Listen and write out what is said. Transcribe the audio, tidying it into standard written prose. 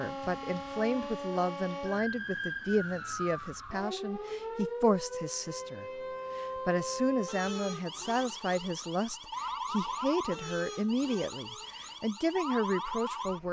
but inflamed with love and blinded with the vehemency of his passion, he forced his sister. But as soon as Amnon had satisfied his lust, he hated her immediately, and giving her reproachful